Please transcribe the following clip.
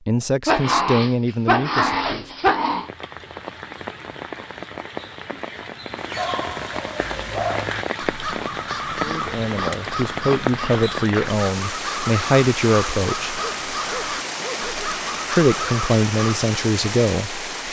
Insects can sting, and even the mucus of bees. Animal whose coat you covet for your own may hide at your approach. Critic complained many centuries ago,